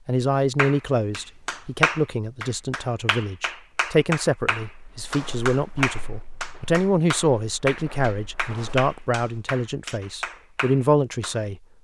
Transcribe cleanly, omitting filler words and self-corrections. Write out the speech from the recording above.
and his eyes nearly closed, he kept looking at the distant Tartar village. Taken separately, his features were not beautiful, but anyone who saw his stately carriage and his dark-browed, intelligent face would involuntarily say,